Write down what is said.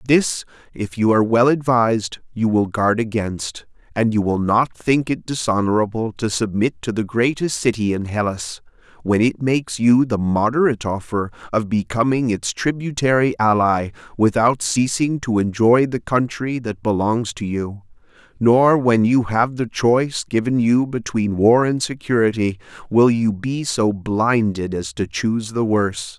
This, if you are well advised, you will guard against, and you will not think it dishonorable to submit to the greatest city in Hellas, when it makes you the moderate offer of becoming its tributary ally without ceasing to enjoy the country that belongs to you, nor when you have the choice given you between war and security will you be so blinded as to choose the worse.